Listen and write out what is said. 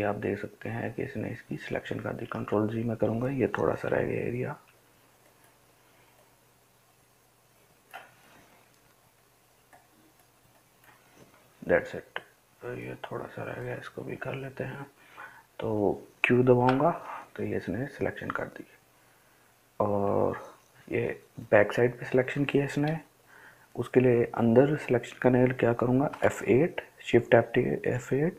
आप देख सकते हैं कि इसने इसकी सिलेक्शन कर दी। कंट्रोल जी में करूँगा, ये थोड़ा सा रह गया एरिया। दैट्स इट, तो ये थोड़ा सा रह गया, इसको भी कर लेते हैं। तो क्यू दबाऊंगा तो ये इसने सिलेक्शन कर दी, और ये बैक साइड पे सिलेक्शन किया इसने। उसके लिए अंदर सिलेक्शन करने के लिए क्या करूँगा, F8 शिफ्ट F8